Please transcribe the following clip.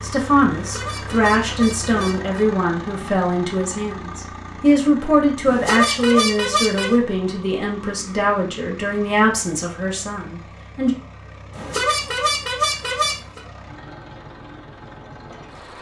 Stephanus thrashed and stoned everyone who fell into his hands. He is reported to have actually administered a whipping to the Empress Dowager during the absence of her son. And